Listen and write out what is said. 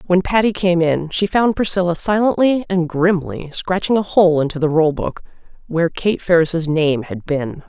When Patty came in, she found Priscilla silently and grimly scratching a hole into the roll book where Kate Ferris's name had been.